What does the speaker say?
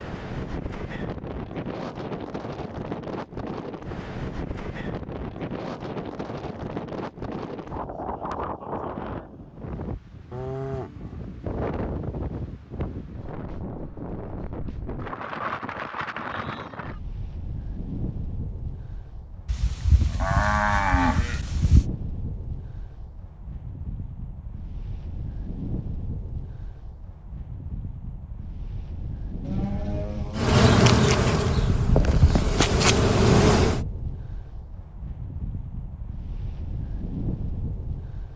(no speech)